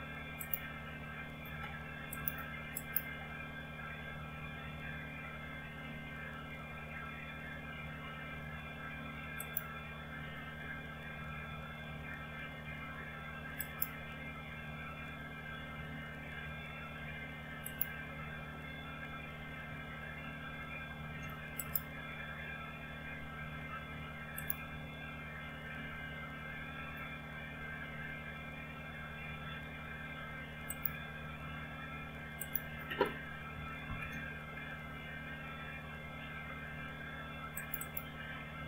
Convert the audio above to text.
(no speech)